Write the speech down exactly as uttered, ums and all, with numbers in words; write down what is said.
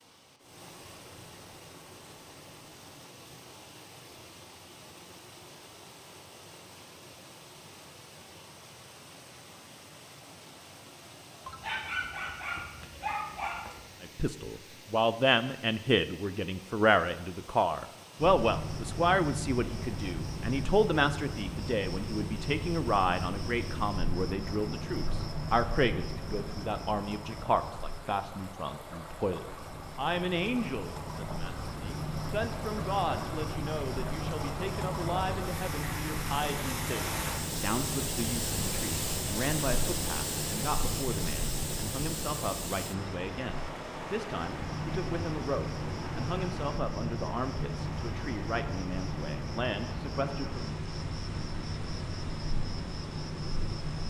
Pistol, while them and Hid were getting Ferrara into the car. Well, well, the squire would see what he could do, and he told the master thief the day when he would be taking a ride on a great common where they drilled the troops. Our Kragans could go through that army of Jakarks like fast neutrons through toilets. I am an angel, said the master thief, sent from God to let you know that you shall be taken up alive into heaven for your piety's sake. Down slipped the youth from the tree, and ran by a footpath, and got before the man, and hung himself up right in his way again. This time, he took with him a rope, and hung himself up under the armpits to a tree right in the man's way. Land sequestered